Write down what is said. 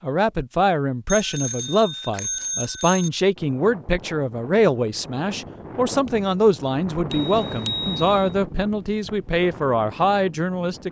A rapid-fire impression of a glove fight, a spine-shaking word picture of a railway smash, or something on those lines would be welcomed. Those are the penalties we pay for our high journalistic